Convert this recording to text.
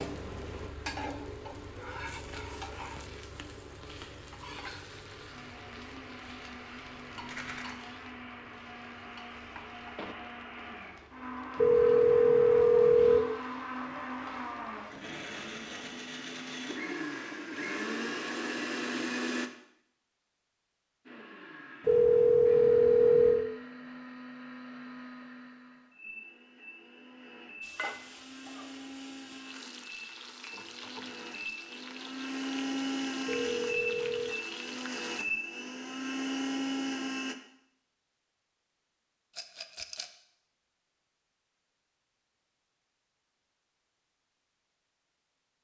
(no speech)